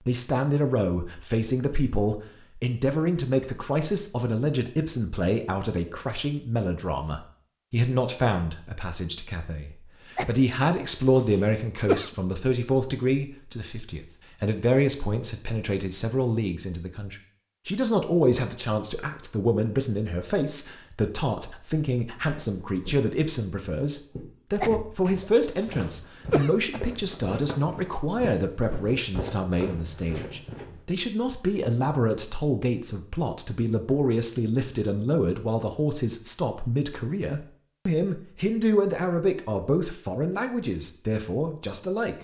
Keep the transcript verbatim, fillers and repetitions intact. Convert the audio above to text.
They stand in a row, facing the people, endeavoring to make the crisis of an alleged Ibsen play out of a crashing melodrama. He had not found A Passage to Cathay, but he had explored the American coast from the thirty-fourth degree to the fiftieth, and at various points had penetrated several leagues into the country. She does not always have the chance to act the woman written in her face, the tart, thinking, handsome creature that Ibsen prefers. Therefore, for his first entrance, the motion picture star does not require the preparations that are made on the stage. They should not be elaborate toll gates of plot to be laboriously lifted and lowered while the horses stop mid-career. To him, Hindu and Arabic are both foreign languages, therefore just alike.